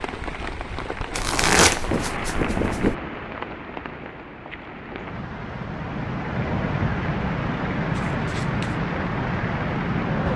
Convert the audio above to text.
(no speech)